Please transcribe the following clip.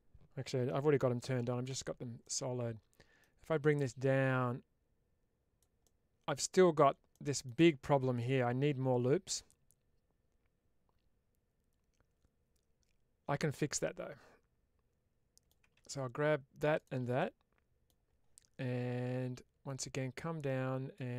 Actually, I've already got them turned on. I've just got them solid. If I bring this down, I've still got this big problem here. I need more loops. I can fix that though. So I'll grab that, and once again come down and